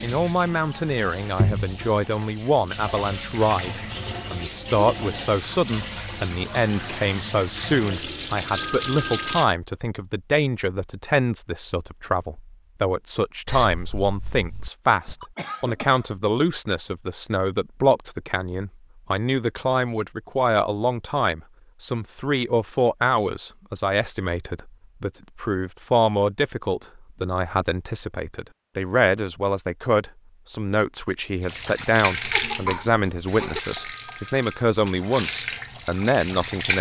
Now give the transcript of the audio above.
In all my mountaineering I have enjoyed only one avalanche ride, and the start was so sudden and the end came so soon I had but little time to think of the danger that attends this sort of travel, though at such times one thinks fast. On account of the looseness of the snow that blocked the canyon, I knew the climb would require a long time, some 3 or 4 hours, as I estimated, but it proved far more difficult than I had anticipated. They read, as well as they could, some notes which he had set down, and examined his witnesses. His name occurs only once, and then not in connection